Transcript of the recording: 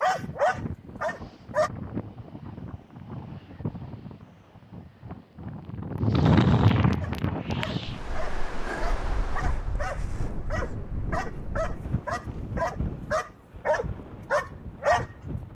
(no speech)